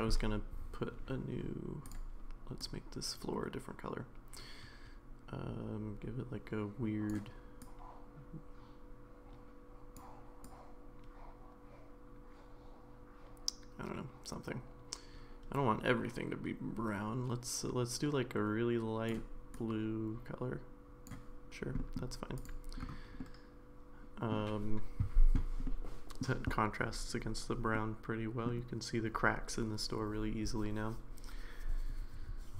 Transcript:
I was gonna put a new, let's make this floor a different color. Give it like a weird, I don't know, something. I don't want everything to be brown. Let's do like a really light blue color. Sure, that's fine. That contrasts against the brown pretty well. You can see the cracks in the store really easily now.